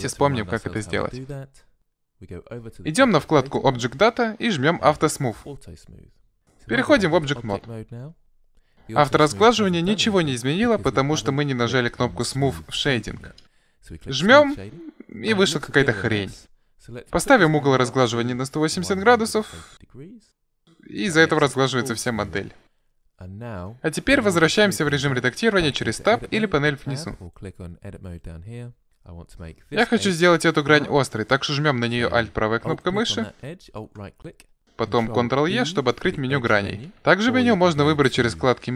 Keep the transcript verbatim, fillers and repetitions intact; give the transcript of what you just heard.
Вспомним, как это сделать. Идем на вкладку Object Data и жмем Auto Smooth. Переходим в Object Mode. Авторазглаживание ничего не изменило, потому что мы не нажали кнопку Smooth в Shading. Жмем, и вышла какая-то хрень. Поставим угол разглаживания на сто восемьдесят градусов, и из-за этого разглаживается вся модель. А теперь возвращаемся в режим редактирования через Tab или панель внизу. Я хочу сделать эту грань острой, так что жмем на нее Alt правая кнопка мыши, потом контрол-E, чтобы открыть меню граней. Также меню можно выбрать через вкладки